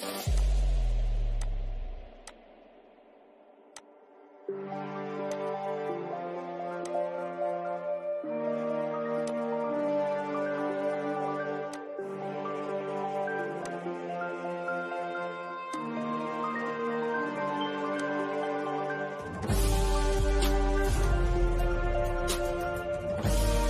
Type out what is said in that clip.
(no speech)